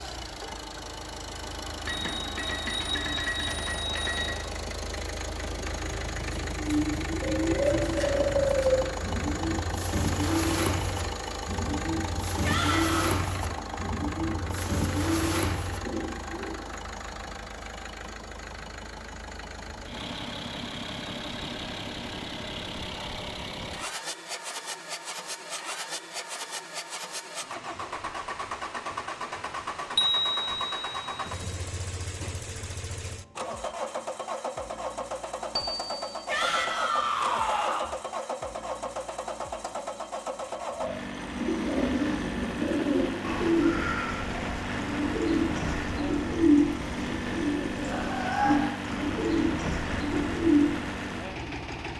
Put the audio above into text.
(no speech)